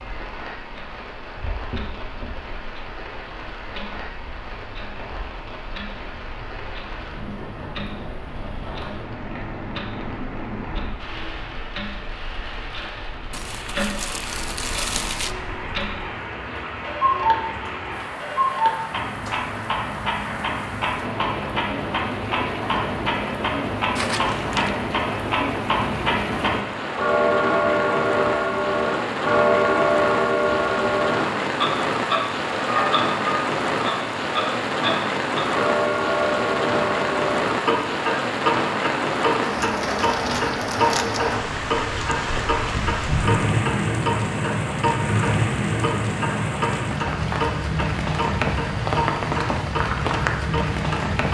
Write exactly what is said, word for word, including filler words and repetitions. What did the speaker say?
(no speech)